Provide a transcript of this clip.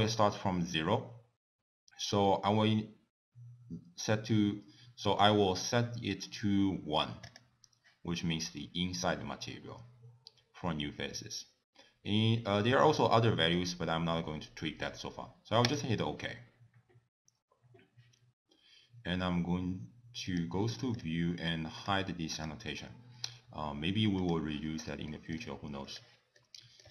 start from 0. So I will set it to 1, which means the inside material for new faces. There are also other values, but I'm not going to tweak that so far. So I'll just hit OK. And I'm going to go to view and hide this annotation. Maybe we will reuse that in the future, who knows.